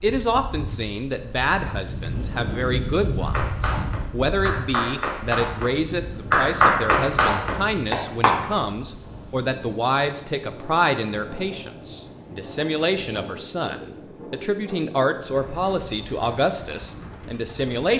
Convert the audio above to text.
It is often seen that bad husbands have very good wives, whether it be that it raiseth the price of their husband's kindness when it comes, or that the wives take a pride in their patience. Dissimulation of her son, attributing arts or policy to Augustus, and dissimulation